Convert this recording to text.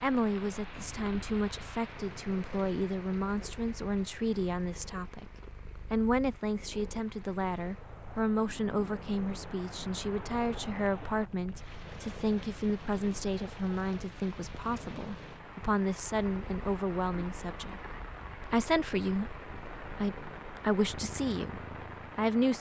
Emily was at this time too much affected to employ either remonstrance or entreaty on this topic, and when at length she attempted the latter, her emotion overcame her speech, and she retired to her apartment to think, if in the present state of her mind to think was possible, upon this sudden and overwhelming subject. "I sent for you. I wish to see you. I have news